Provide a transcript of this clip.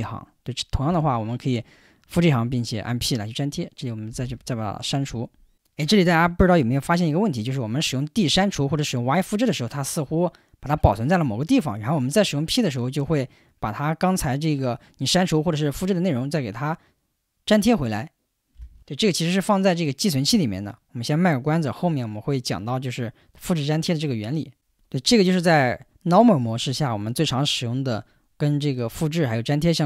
一行。对，同样的话，我们可以复制一行，并且按 P 来去粘贴。这里我们再把它删除。这里大家不知道有没有发现一个问题，就是我们使用 D 删除或者使用 Y 复制的时候，它似乎把它保存在了某个地方，然后我们再使用 P 的时候，就会把它刚才这个你删除或者是复制的内容再给它粘贴回来。对，这个其实是放在这个寄存器里面的。我们先卖个关子，后面我们会讲到就是复制粘贴的这个原理。对，这个就是在 normal 模式下我们最常使用的跟这个复制还有粘贴相